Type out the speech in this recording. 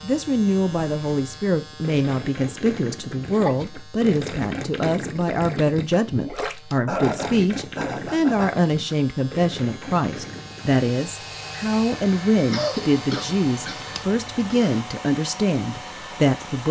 This renewal by the Holy Spirit may not be conspicuous to the world, but it is patent to us by our better judgment, our improved speech, and our unashamed confession of Christ. That is, how and when did the Jews first begin to understand that the